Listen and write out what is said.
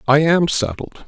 I am settled.